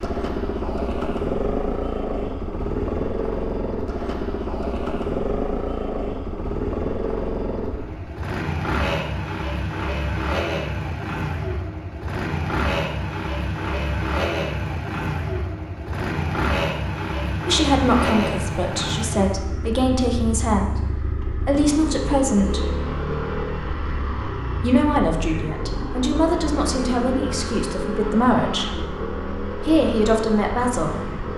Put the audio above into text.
She had not Kenneth, but, she said, again taking his hand. At least not at present. You know I love Juliet, and your mother does not seem to have any excuse to forbid the marriage. Here he had often met Basil,